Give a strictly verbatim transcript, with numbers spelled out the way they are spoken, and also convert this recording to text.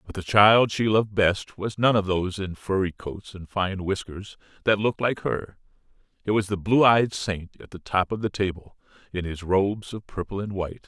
But the child she loved best was none of those in furry coats and fine whiskers that looked like her. It was the blue-eyed saint at the top of the table, in his robes of purple and white.